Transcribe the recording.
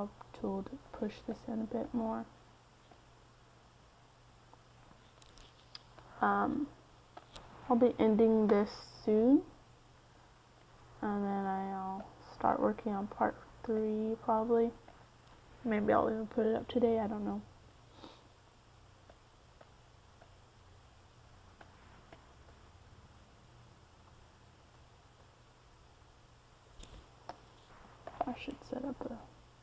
tool to push this in a bit more. I'll be ending this soon, and then I'll start working on part 3 probably. Maybe I'll even put it up today, I don't know. I should set up a